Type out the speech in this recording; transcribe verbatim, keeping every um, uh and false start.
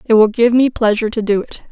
It will give me pleasure to do it.